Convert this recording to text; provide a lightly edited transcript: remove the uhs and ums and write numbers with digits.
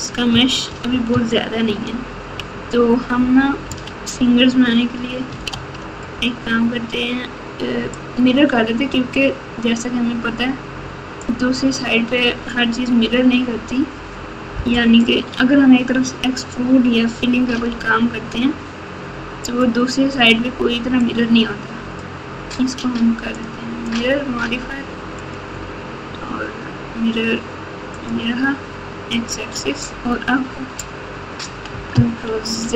इसका मैश अभी बहुत ज़्यादा नहीं है, तो हम ना फिंगर्स बनाने के लिए एक काम करते हैं, मिरर कर देते, क्योंकि जैसा कि हमें पता है दूसरी साइड पे हर चीज़ मिरर नहीं करती, यानी कि अगर हम एक तरफ एक्सट्रूड या फिलिंग का कुछ काम करते हैं तो वो दूसरी साइड पे पूरी तरह मिरर नहीं होता। इसको हम कर देते हैं मिरर मॉडिफायर, और मिरर ये रहा एक्स एक्सिस, और अब कंट्रोल